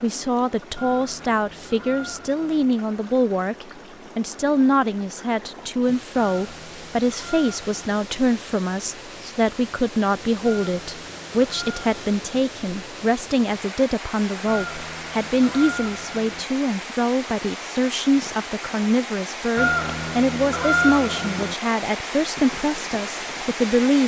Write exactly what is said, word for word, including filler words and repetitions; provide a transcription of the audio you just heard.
We saw the tall, stout figure still leaning on the bulwark, and still nodding his head to and fro, but his face was now turned from us, so that we could not behold it, which it had been taken, resting as it did upon the rope, had been easily swayed to and fro by the exertions of the carnivorous bird, and it was this motion which had at first impressed us with the belief